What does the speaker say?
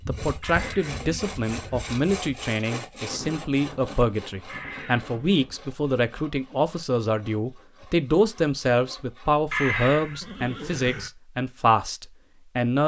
The protracted discipline of military training is simply a purgatory, and for weeks before the recruiting officers are due, they dose themselves with powerful herbs and physics and fast, and nurse